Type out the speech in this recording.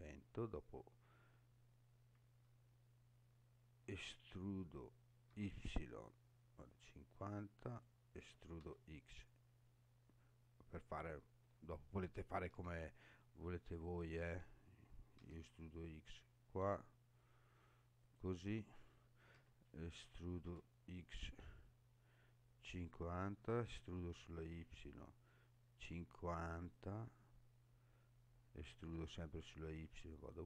vento, dopo estrudo y 50, estrudo x, per fare, dopo volete fare come volete voi, io estrudo x qua così, estrudo x 50, estrudo sulla y 50, estrudo sempre sulla y, vado